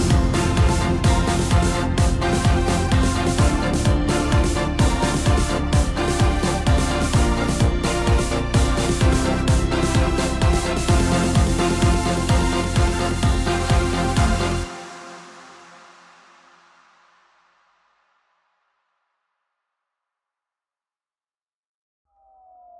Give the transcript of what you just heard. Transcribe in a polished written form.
(no speech)